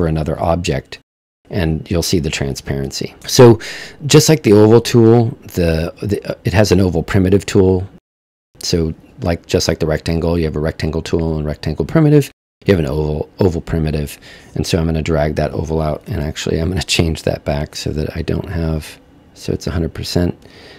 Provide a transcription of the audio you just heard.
for another object, and you'll see the transparency. So just like the oval tool, it has an oval primitive tool. So just like the rectangle, you have a rectangle tool and rectangle primitive. You have an oval primitive. And so I'm going to drag that oval out, and actually I'm going to change that back so that I don't have, so it's 100%.